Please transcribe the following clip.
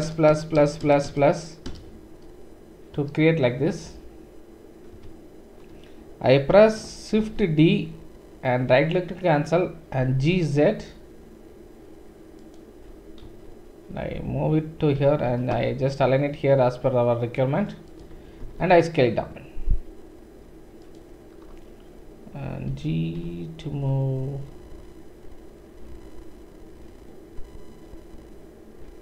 plus to create like this. I press Shift D and right click to cancel and GZ. I move it to here and I just align it here as per our requirement and I scale it down. And G to move